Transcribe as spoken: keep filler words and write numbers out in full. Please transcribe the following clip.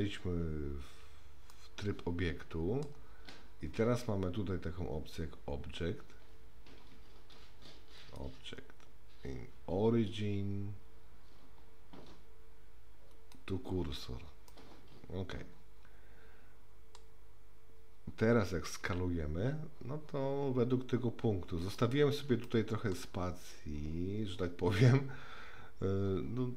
Wejdźmy w tryb obiektu i teraz mamy tutaj taką opcję jak Object. Object in Origin to Cursor. OK. Teraz jak skalujemy, no to według tego punktu. Zostawiłem sobie tutaj trochę spacji, że tak powiem. No,